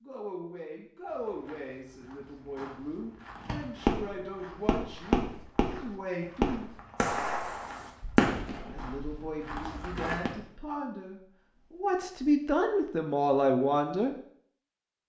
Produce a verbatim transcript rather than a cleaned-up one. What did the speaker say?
Go away, go away, said Little Boy Blue. I'm sure I don't want you. Get away, please. And Little Boy Blue began to ponder. What's to be done with them all, I wonder?